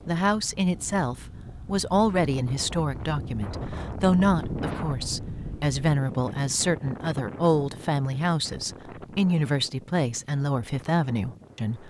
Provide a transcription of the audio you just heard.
The house in itself was already an historic document, though not, of course, as venerable as certain other old family houses in University Place and Lower Fifth Avenue.